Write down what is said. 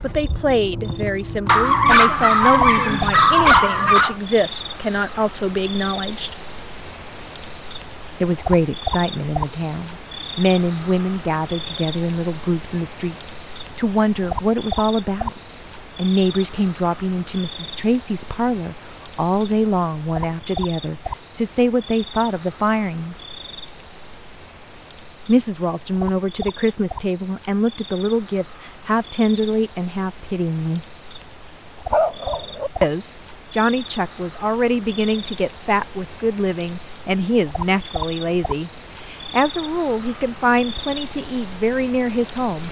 But they played very simply, and they saw no reason why anything which exists cannot also be acknowledged. There was great excitement in the town. Men and women gathered together in little groups in the streets to wonder what it was all about, and neighbors came dropping into Mrs. Tracy's parlor all day long, one after the other, to say what they thought of the firing. Mrs. Ralston went over to the Christmas table and looked at the little gifts half tenderly and half pityingly. Johnny Chuck was already beginning to get fat with good living, and he is naturally lazy. As a rule, he can find plenty to eat very near his home,